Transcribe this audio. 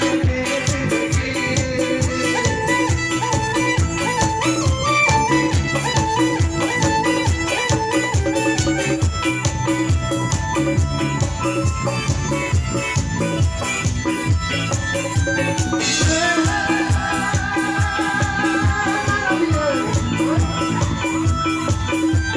(no speech)